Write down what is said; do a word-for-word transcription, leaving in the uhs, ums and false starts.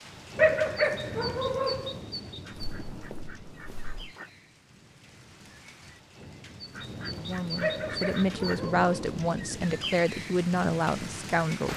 So that Mitchell was roused at once and declared that he would not allow the scoundrel